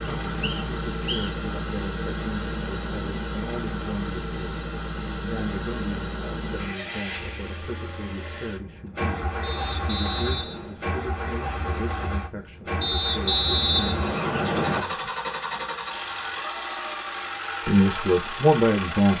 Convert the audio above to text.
In this work, what by example